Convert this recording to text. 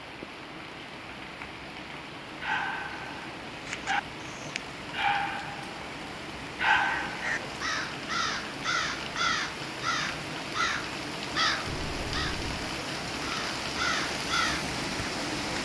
(no speech)